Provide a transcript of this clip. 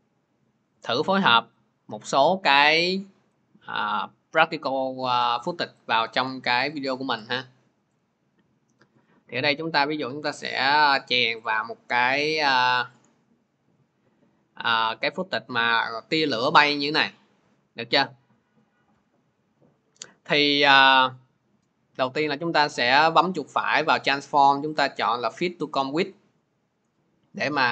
thử phối hợp một số cái practical footage vào trong cái video của mình ha. Thì ở đây chúng ta ví dụ chúng ta sẽ chèn vào một cái footage mà tia lửa bay như thế này, được chưa? Thì đầu tiên là chúng ta sẽ bấm chuột phải vào transform, chúng ta chọn là fit to come with để mà